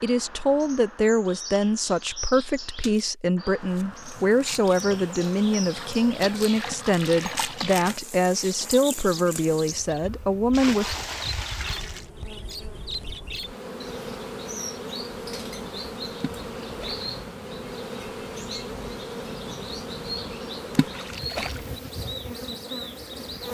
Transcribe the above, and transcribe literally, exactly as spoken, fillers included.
It is told that there was then such perfect peace in Britain, wheresoever the dominion of King Edwin extended, that, as is still proverbially said, a woman with